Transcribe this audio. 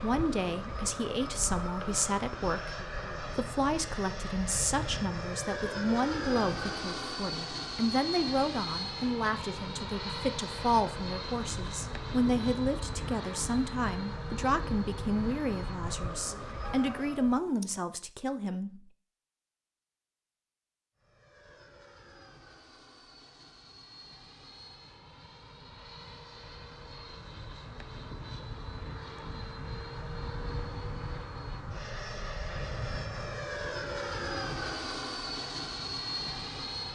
One day, as he ate some while he sat at work, the flies collected in such numbers that with one blow he killed 40, and then they rode on and laughed at him till they were fit to fall from their horses. When they had lived together some time, the Draken became weary of Lazarus, and agreed among themselves to kill him.